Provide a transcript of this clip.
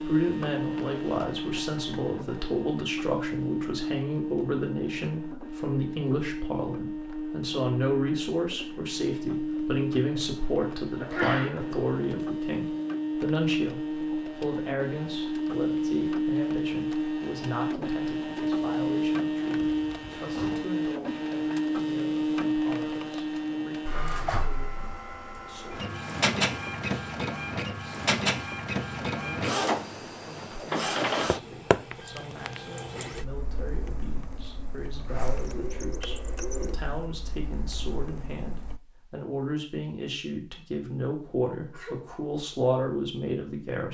Prudent men, likewise, were sensible of the total destruction which was hanging over the nation from the English Parliament, and saw no resource or safety but in giving support to the declining authority of the king. The nuncio, full of arrogance, levity, and ambition, who was not contented with this violation of treaty, trusted to indulge every premiere upon politics, every prince of religion, soldiers, from the ecclesiasticacy some maxims of his military obedience or his valor with troops. The town was taken sword in hand, and orders being issued to give no quarter, a cruel slaughter was made of the garrison.